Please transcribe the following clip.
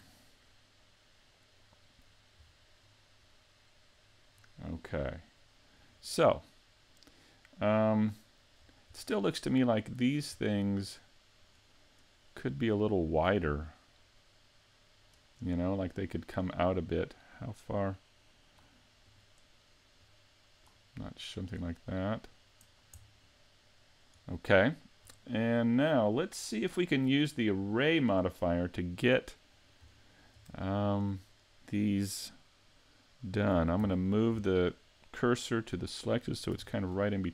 Okay. So, it still looks to me like these things could be a little wider. You know, like they could come out a bit. How far? Not something like that. Okay. And now let's see if we can use the array modifier to get these done. I'm going to move the cursor to the selected so it's kind of right in